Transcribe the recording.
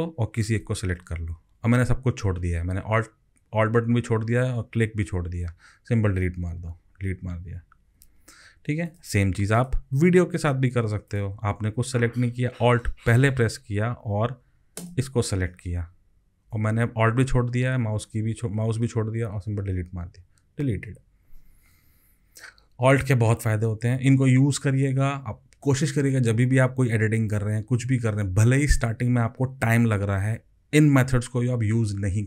और किसी एक को सिलेक्ट कर लो। अब मैंने सब कुछ छोड़ दिया है, मैंने ऑल्ट बटन भी छोड़ दिया है और क्लिक भी छोड़ दिया, सिंपल डिलीट मार दो, डिलीट मार दिया, ठीक है। सेम चीज़ आप वीडियो के साथ भी कर सकते हो। आपने कुछ सेलेक्ट नहीं किया, ऑल्ट पहले प्रेस किया और इसको सेलेक्ट किया और मैंने ऑल्ट भी छोड़ दिया है, माउस भी छोड़ दिया और सिंपल डिलीट मार दिया, डिलीटेड। ऑल्ट के बहुत फ़ायदे होते हैं, इनको यूज़ करिएगा। आप कोशिश करिएगा जब भी आप कोई एडिटिंग कर रहे हैं, कुछ भी कर रहे हैं, भले ही स्टार्टिंग में आपको टाइम लग रहा है, इन मेथड्स को आप यूज़ नहीं